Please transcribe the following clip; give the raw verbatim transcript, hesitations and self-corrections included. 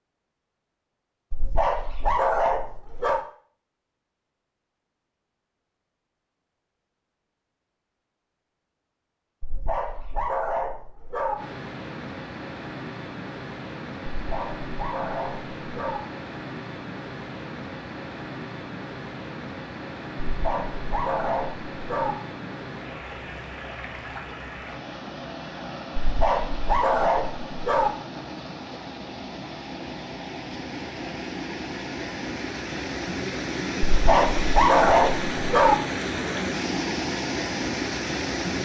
(no speech)